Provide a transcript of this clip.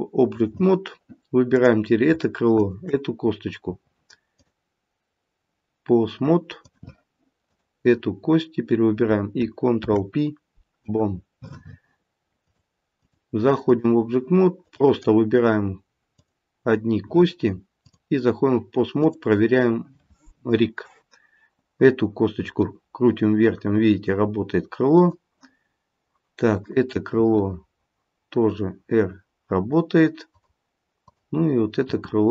Object Mode. Выбираем теперь это крыло, эту косточку. Pose Mode. Эту кость теперь выбираем и Ctrl-P. Bone. Заходим в Object Mode. Просто выбираем одни кости. И заходим в Pose Mode. Проверяем Rig. Эту косточку крутим, вертим. Видите, работает крыло. Так, это крыло тоже R работает. Ну и вот это крыло